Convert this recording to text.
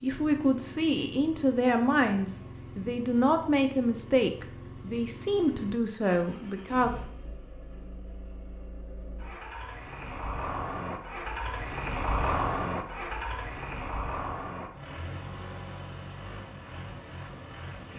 If we could see into their minds, they do not make a mistake. They seem to do so because